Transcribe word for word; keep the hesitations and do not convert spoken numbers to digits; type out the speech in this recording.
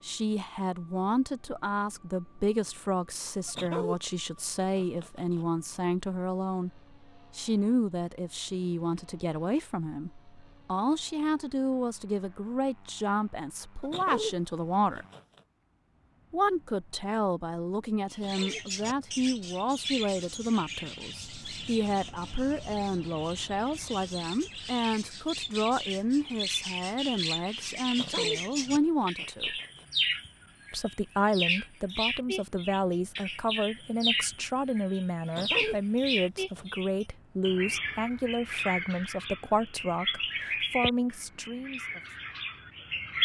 She had wanted to ask the biggest frog's sister what she should say if anyone sang to her alone. She knew that if she wanted to get away from him, all she had to do was to give a great jump and splash into the water. One could tell by looking at him that he was related to the mud turtles. He had upper and lower shells like them, and could draw in his head and legs and tail when he wanted to. Of the island, the bottoms of the valleys are covered in an extraordinary manner by myriads of great, loose, angular fragments of the quartz rock, forming streams of